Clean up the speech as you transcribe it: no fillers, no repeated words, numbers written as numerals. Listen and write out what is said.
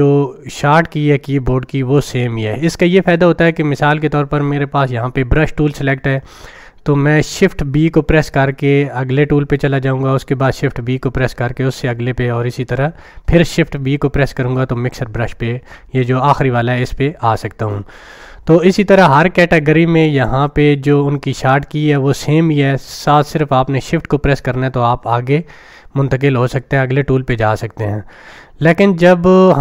जो शार्ट की है कीबोर्ड की वो सेम ही है। इसका ये फ़ायदा होता है कि मिसाल के तौर पर मेरे पास यहाँ पे ब्रश टूल सेलेक्ट है, तो मैं शिफ्ट बी को प्रेस करके अगले टूल पे चला जाऊंगा, उसके बाद शिफ्ट बी को प्रेस करके उससे अगले पे, और इसी तरह फिर शिफ्ट बी को प्रेस करूंगा तो मिक्सर ब्रश पे ये जो आखिरी वाला है इस पे आ सकता हूँ। तो इसी तरह हर कैटेगरी में यहाँ पे जो उनकी शार्ट की है वो सेम ही है, साथ सिर्फ आपने शिफ्ट को प्रेस करना है तो आप आगे मुंतकिल हो सकते हैं, अगले टूल पे जा सकते हैं। लेकिन जब